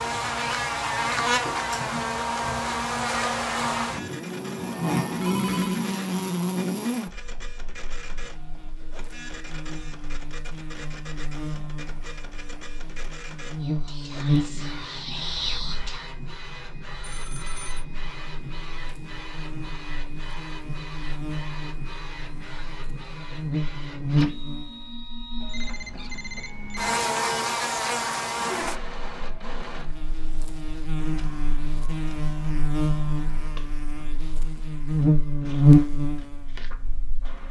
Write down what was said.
(no speech)